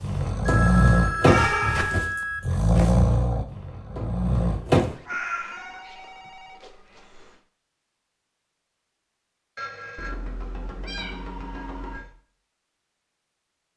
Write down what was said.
(no speech)